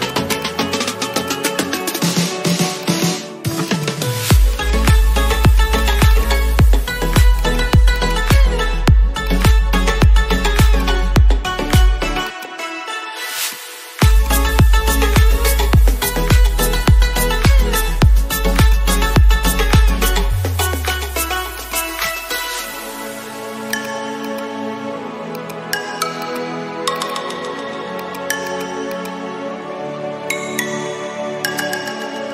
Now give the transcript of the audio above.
(no speech)